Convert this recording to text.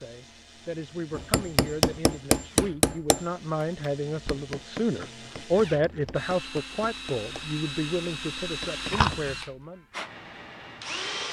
say that as we were coming here that end of next week, you would not mind having us a little sooner, or that if the house were quite full, you would be willing to put us up anywhere till Monday.